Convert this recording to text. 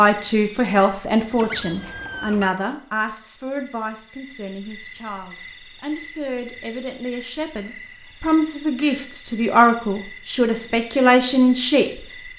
2 for health and fortune. Another asks for advice concerning his child. And a third, evidently a shepherd, promises a gift to the oracle should a speculation in sheep